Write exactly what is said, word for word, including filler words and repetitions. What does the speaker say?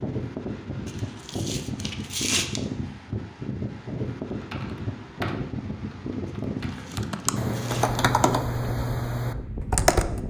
(no speech)